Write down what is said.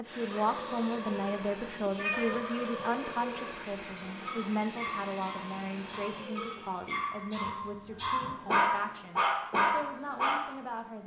As he would walk homeward the night of their betrothal, he would review his unconscious criticism, his mental catalogue of Marian's graces and good qualities, admitting, with supreme satisfaction, that there was not one thing about her